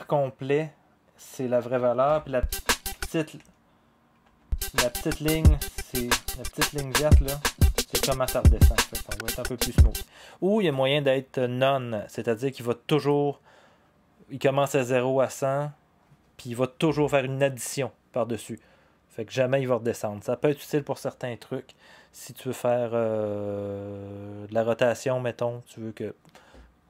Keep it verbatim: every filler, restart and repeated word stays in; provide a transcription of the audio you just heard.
complet, c'est la vraie valeur. Puis la petite, la petite ligne, c'est la petite ligne verte là, c'est comment ça redescend. En fait. On va être un peu plus smooth. Ou il y a moyen d'être non, c'est-à-dire qu'il va toujours, il commence à zéro à cent, puis il va toujours faire une addition par-dessus. Fait que jamais il va redescendre. Ça peut être utile pour certains trucs. Si tu veux faire euh, de la rotation, mettons, tu veux que